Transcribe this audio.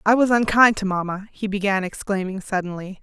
I was unkind to Mama, he began exclaiming suddenly.